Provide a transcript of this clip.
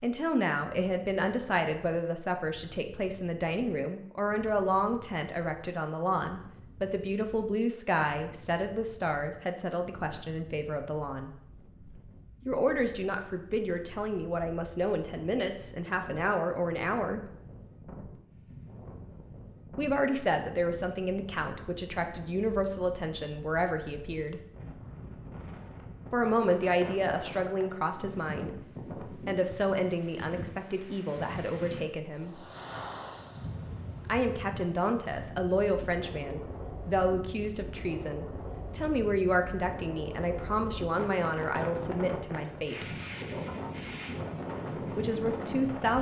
Until now, it had been undecided whether the supper should take place in the dining room or under a long tent erected on the lawn, but the beautiful blue sky, studded with stars, had settled the question in favor of the lawn. "Your orders do not forbid your telling me what I must know in 10 minutes, in half an hour, or an hour." We have already said that there was something in the Count which attracted universal attention wherever he appeared. For a moment the idea of struggling crossed his mind, and of so ending the unexpected evil that had overtaken him. "I am Captain Dantès, a loyal Frenchman, though accused of treason. Tell me where you are conducting me, and I promise you on my honor I will submit to my fate." "Which is worth 2,000